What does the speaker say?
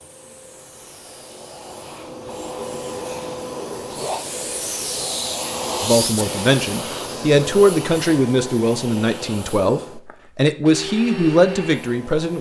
Baltimore Convention, he had toured the country with Mr. Wilson in 1912, and it was he who led to victory President